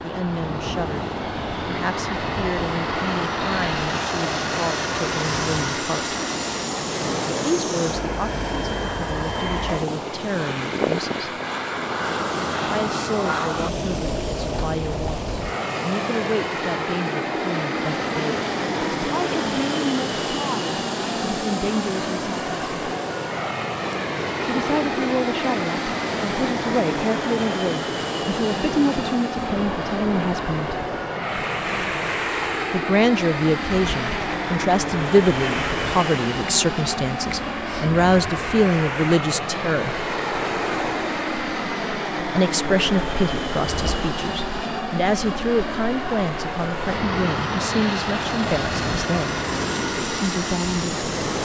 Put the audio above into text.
The unknown shuddered. Perhaps he feared an impending crime when she would be called to take an unwilling part. At these words the occupants of the hovel looked at each other with terror in their faces. "The Highest Souls will watch over you and supply your wants, and you can await without danger of appearing unprepared." "I again must try. It has been dangerous in South West Africa." She decidedly wore the shawl up, and put it away carefully in a drawer, until a fitting opportunity came for telling her husband. The grandeur of the occasion contrasted vividly with the poverty of its circumstances, and roused a feeling of religious terror. An expression of pity crossed his features, and as he threw a kind glance upon the frightened women, he seemed as much embarrassed as they. "Understand?"